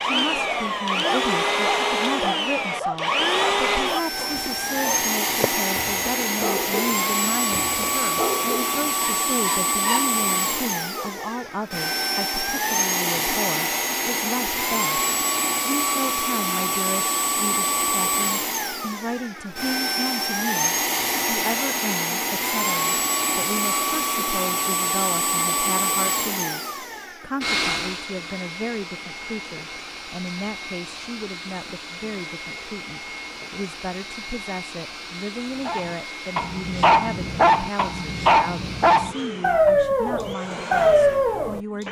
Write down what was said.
She must think me an idiot, or she could not have written so. But perhaps this is served to make the character better known to me than mine is to her. I rejoice to say that the young man whom, of all others, I particularly abhor, is less bad. Lose no time, my dearest, sweetest Catherine, in writing to him and to me, the ever am, etc. But we must first suppose Isabella to have had a heart to lose, consequently to have been a very different creature, and in that case she would have met with very different treatment. It is better to possess it, living in a garret, than to be the inhabitant of palaces without it. To see you, I should not mind the rest, for you are